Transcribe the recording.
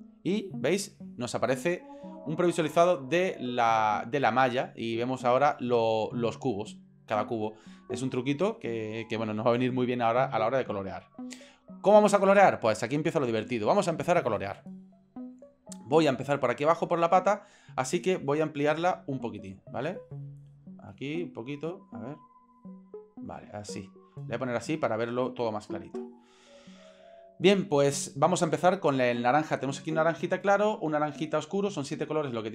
Y, ¿veis? Nos aparece un previsualizado de la malla y vemos ahora los cubos. Cada cubo es un truquito que bueno, nos va a venir muy bien ahora a la hora de colorear. ¿Cómo vamos a colorear? Pues aquí empieza lo divertido. Vamos a empezar a colorear. Voy a empezar por aquí abajo por la pata, así que voy a ampliarla un poquitín, ¿vale? Aquí un poquito, a ver. Vale, así. Le voy a poner así para verlo todo más clarito. Bien, pues vamos a empezar con el naranja. Tenemos aquí un naranjita claro, un naranjita oscuro, son 7 colores lo que